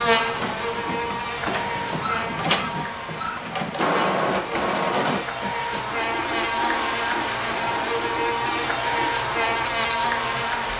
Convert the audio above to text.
(no speech)